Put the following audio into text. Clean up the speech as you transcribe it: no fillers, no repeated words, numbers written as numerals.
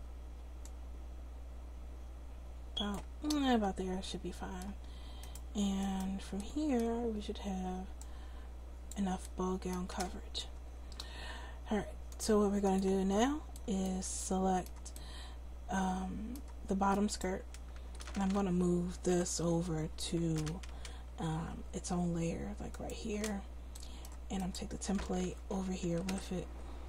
About there should be fine. And from here we should have enough ball gown coverage. Alright, so what we're going to do now is select the bottom skirt, and I'm going to move this over to its own layer, like right here, and I'm take the template over here with it,